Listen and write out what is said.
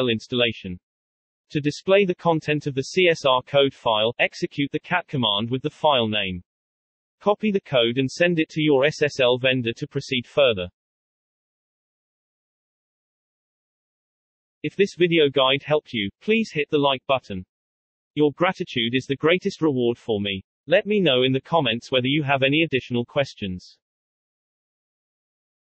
installation. To display the content of the CSR code file, execute the cat command with the file name. Copy the code and send it to your SSL vendor to proceed further. If this video guide helped you, please hit the like button. Your gratitude is the greatest reward for me. Let me know in the comments whether you have any additional questions.